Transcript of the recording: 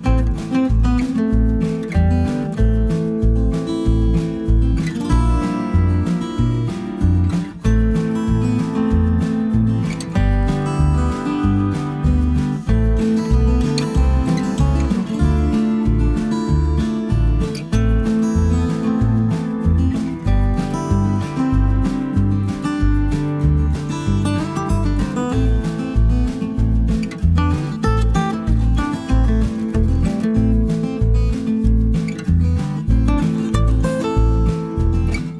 (no speech)